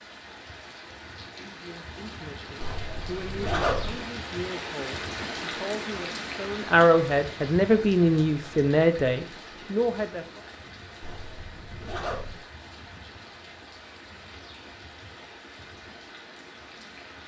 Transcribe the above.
He will use an intelligent near-call to told him that the stone arrowhead had never been in use in their day, nor had their